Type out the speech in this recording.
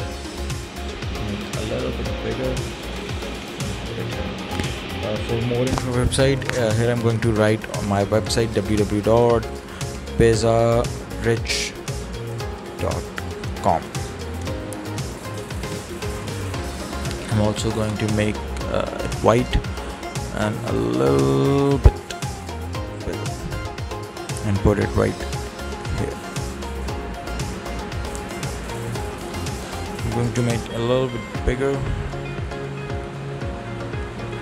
make a little bit bigger. For more info website, here I'm going to write on my website www.pizzarich.com. I'm also going to make it white and a little bit bigger and put it right here. I'm going to make it a little bit bigger.